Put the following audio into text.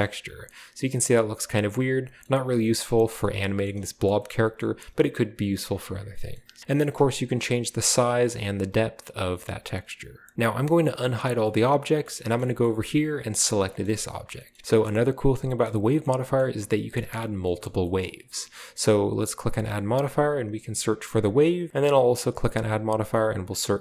texture. So you can see that looks kind of weird, not really useful for animating this blob character, but it could be useful for other things. And then of course you can change the size and the depth of that texture. Now I'm going to unhide all the objects and I'm going to go over here and select this object. So another cool thing about the wave modifier is that you can add multiple waves. So let's click on add modifier and we can search for the wave, and then I'll also click on add modifier and we'll search